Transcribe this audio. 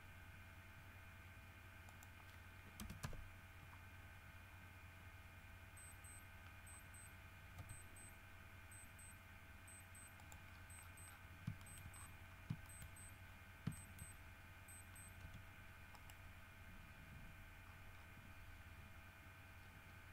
(no speech)